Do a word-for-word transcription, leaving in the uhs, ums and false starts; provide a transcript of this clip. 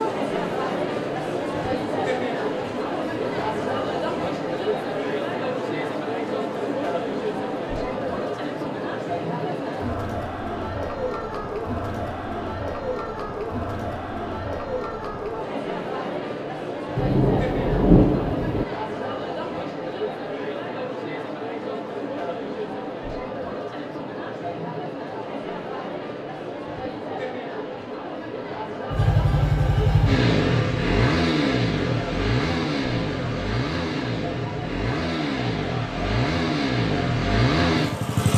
(no speech)